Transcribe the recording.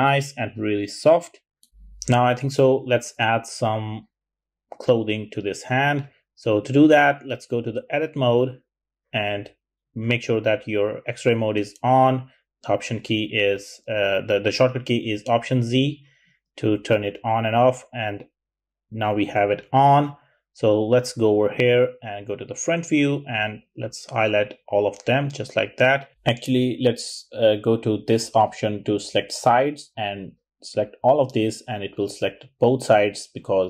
nice and really soft. Now I think so let's add some clothing to this hand. So to do that, let's go to the edit mode and make sure that your X-ray mode is on. The option key is the shortcut key is Option Z to turn it on and off, and now we have it on. So let's go over here and go to the front view and let's highlight all of them just like that. Actually, let's go to this option to select sides and select all of these, and it will select both sides because